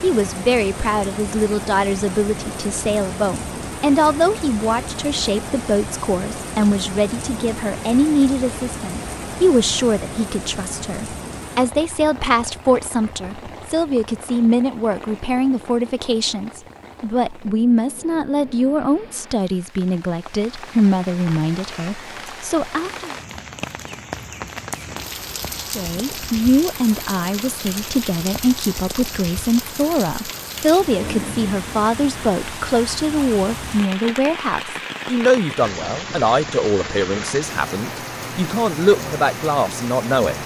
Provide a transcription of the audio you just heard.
He was very proud of his little daughter's ability to sail a boat, and although he watched her shape the boat's course and was ready to give her any needed assistance, he was sure that he could trust her. As they sailed past Fort Sumter, Sylvia could see men at work repairing the fortifications. "But we must not let your own studies be neglected," her mother reminded her. "So after day, you and I will stay together and keep up with Grace and Flora." Sylvia could see her father's boat close to the wharf near the warehouse. "You know you've done well, and I, to all appearances, haven't. You can't look for that glass and not know it.